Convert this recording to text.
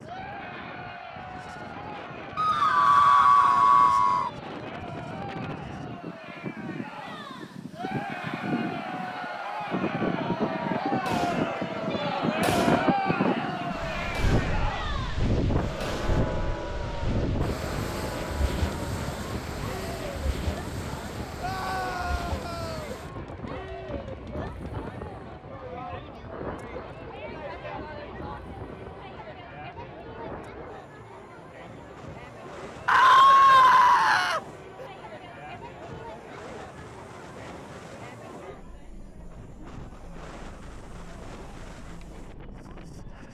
(no speech)